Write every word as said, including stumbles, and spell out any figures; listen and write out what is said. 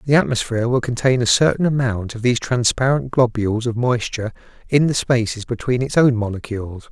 The atmosphere will contain a certain amount of these transparent globules of moisture in the spaces between its own molecules.